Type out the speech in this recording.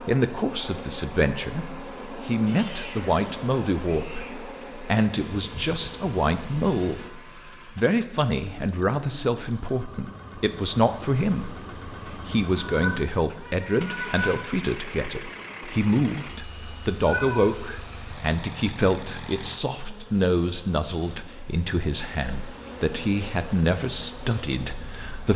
In the course of this adventure, he met the white Mouldiwarp, and it was just a white mole. Very funny and rather self-important. It was not for him. He was going to help Edred and Elfrida to get it. He moved, the dog awoke, and Dickie felt its soft nose nuzzled into his hand. That he had never studied the